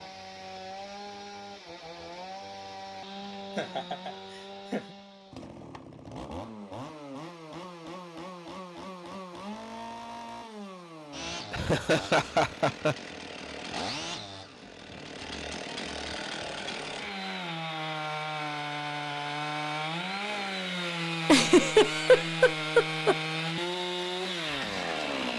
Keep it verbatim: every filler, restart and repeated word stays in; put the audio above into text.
(no speech)